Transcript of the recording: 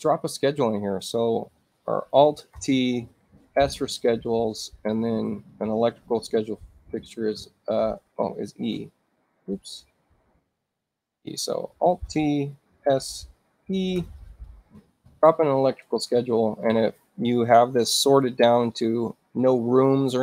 drop a schedule in here. So our Alt-T, S for schedules, and then an electrical schedule fixture is E. Oops. E. So Alt-T, S, E. Drop in an electrical schedule, and if you have this sorted down to no rooms or